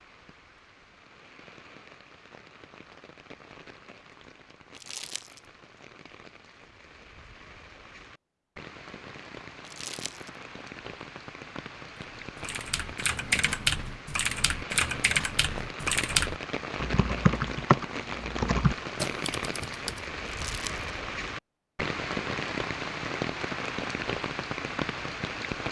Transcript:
(no speech)